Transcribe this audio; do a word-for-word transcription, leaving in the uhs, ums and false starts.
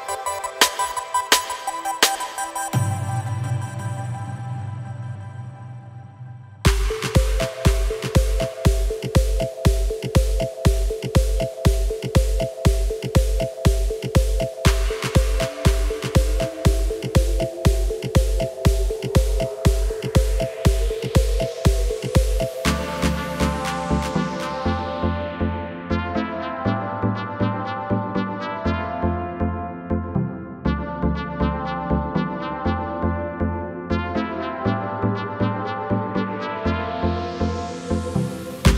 (no speech)